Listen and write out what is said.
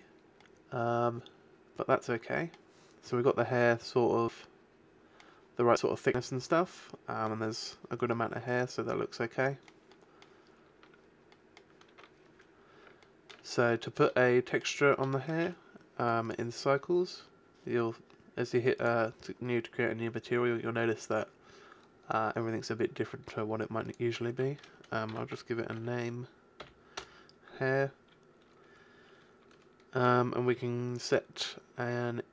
but that's okay. So we've got the hair sort of the right sort of thickness and stuff, and there's a good amount of hair, so that looks okay. So to put a texture on the hair in cycles, as you hit to create a new material, you'll notice that everything's a bit different to what it might usually be. I'll just give it a name, hair, and we can set an